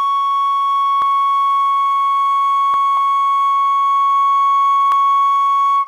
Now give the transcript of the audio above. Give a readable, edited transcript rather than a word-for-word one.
(no speech)